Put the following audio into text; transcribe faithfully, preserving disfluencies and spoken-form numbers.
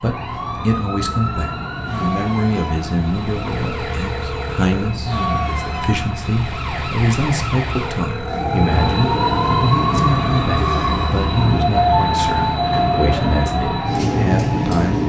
But it always comes back. The memory of his immovable depth, kindness, his efficiency, of his unspiteful tongue. Imagine, when he was not in the background, but he was not quite certain, waiting as it is, to have the time